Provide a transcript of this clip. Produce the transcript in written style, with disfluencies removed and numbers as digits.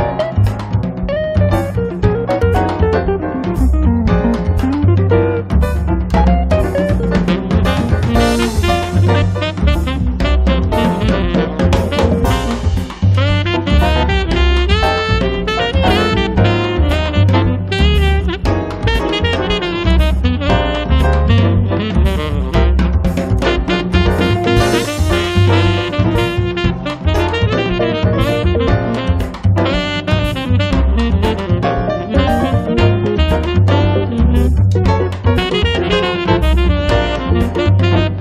(no speech)